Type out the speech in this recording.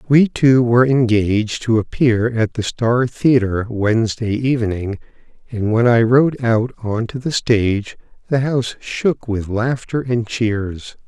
We two were engaged to appear at the Star Theater Wednesday evening, and when I rode out onto the stage, the house shook with laughter and cheers.